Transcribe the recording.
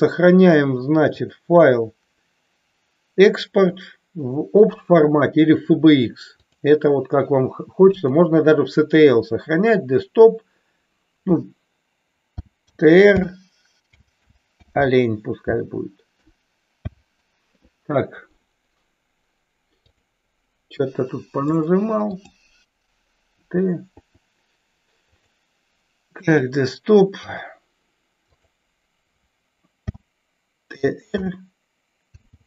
Сохраняем, значит, файл экспорт в opt формате или в FBX. Это вот как вам хочется. Можно даже в CTL сохранять. Desktop. Ну, TR. Олень пускай будет. Так. Что-то тут понажимал. Т. Так, Desktop. TR.